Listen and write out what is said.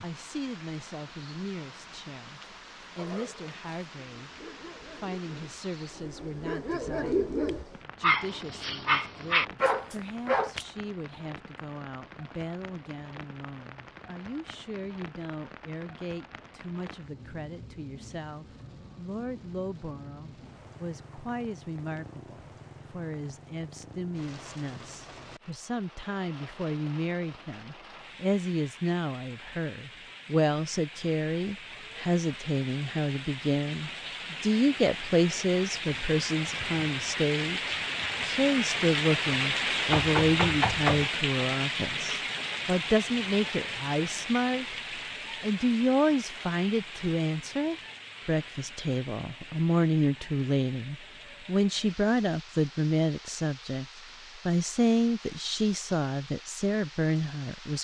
I seated myself in the nearest chair, and Mr. Hargrave, finding his services were not desired, judiciously withdrew. Perhaps she would have to go out and battle again alone. Are you sure you don't arrogate too much of the credit to yourself? Lord Loughborough was quite as remarkable for his abstemiousness for some time before you married him, as he is now, I have heard. Well, said Terry, hesitating how to begin. Do you get places for persons upon the stage? Terry stood looking while the lady retired to her office. But doesn't it make your eyes smart? And do you always find it to answer? Breakfast table, a morning or two later, when she brought up the dramatic subject by saying that she saw that Sarah Bernhardt was